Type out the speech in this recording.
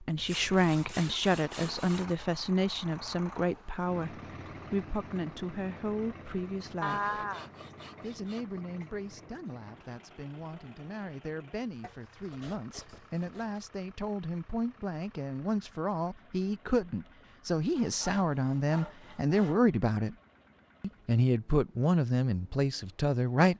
and she shrank and shuddered as under the fascination of some great power, repugnant to her whole previous life. There's a neighbor named Brace Dunlap that's been wanting to marry their Benny for 3 months, and at last they told him point blank and once for all he couldn't. So he has soured on them, and they're worried about it. And he had put one of them in place of t'other right